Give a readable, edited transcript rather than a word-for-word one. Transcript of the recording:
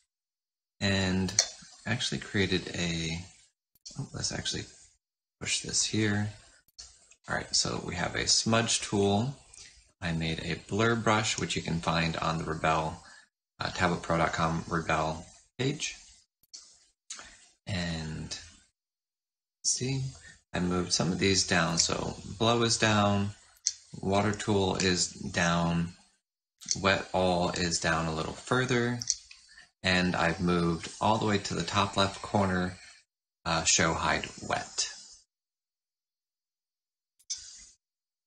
and actually created a, let's actually push this here. All right, so we have a smudge tool. I made a blur brush, which you can find on the Rebelle, tabletpro.com Rebelle page. And see, I moved some of these down. So blow is down, water tool is down, wet all is down a little further, and I've moved all the way to the top left corner, show hide wet.